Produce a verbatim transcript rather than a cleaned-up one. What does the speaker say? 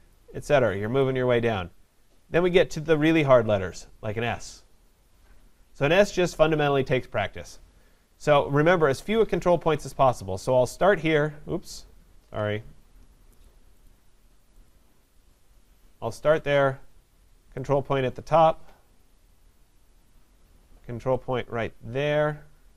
et cetera. You're moving your way down. Then we get to the really hard letters, like an S. So an S just fundamentally takes practice. So remember, as few control points as possible. So I'll start here. Oops, sorry. I'll start there, control point at the top, control point right there,